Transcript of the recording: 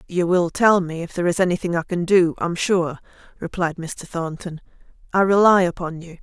"You will tell me if there is anything I can do, I'm sure," replied Mr. Thornton. "I rely upon you.